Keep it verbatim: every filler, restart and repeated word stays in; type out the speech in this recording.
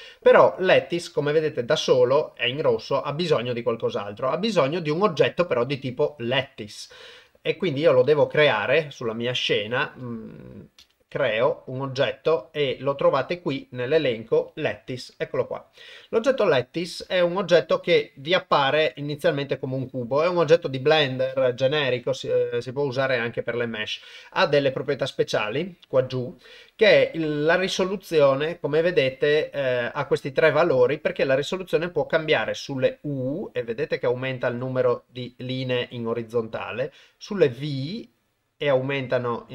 Però Lattice, come vedete da solo, è in rosso, ha bisogno di qualcos'altro, ha bisogno di un oggetto però di tipo Lattice. E quindi io lo devo creare sulla mia scena, mh, creo un oggetto e lo trovate qui nell'elenco Lattice, eccolo qua. L'oggetto Lattice è un oggetto che vi appare inizialmente come un cubo, è un oggetto di Blender generico, si, eh, si può usare anche per le mesh, ha delle proprietà speciali qua giù, che è la risoluzione, come vedete eh, ha questi tre valori, perché la risoluzione può cambiare sulle U, e vedete che aumenta il numero di linee in orizzontale, sulle V, e aumentano